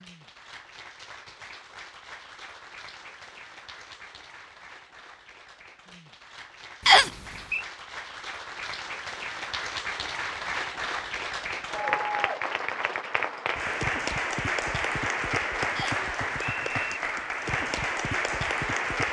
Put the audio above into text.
(no speech)